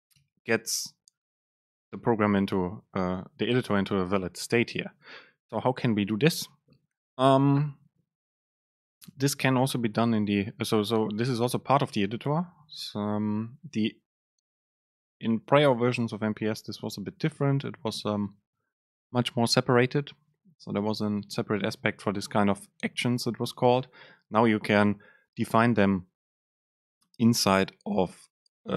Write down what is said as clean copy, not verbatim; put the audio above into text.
gets the program into the editor into a valid state here. So how can we do this? This can also be done in the so this is also part of the editor. So, in prior versions of MPS, this was a bit different. It was much more separated. So there was a separate aspect for this kind of actions, it was called. Now you can define them inside of